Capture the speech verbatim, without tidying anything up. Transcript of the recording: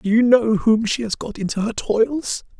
You know whom she has got into her toils?